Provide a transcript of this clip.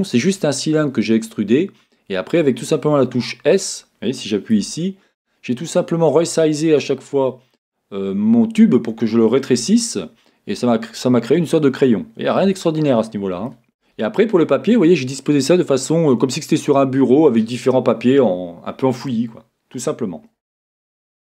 C'est juste un cylindre que j'ai extrudé. Et après, avec tout simplement la touche S, vous voyez, si j'appuie ici, j'ai tout simplement resizé à chaque fois mon tube pour que je le rétrécisse. Et ça m'a créé une sorte de crayon. Il n'y a rien d'extraordinaire à ce niveau-là. Hein. Et après, pour le papier, vous voyez, j'ai disposé ça de façon comme si c'était sur un bureau avec différents papiers un peu en fouillis, quoi, tout simplement.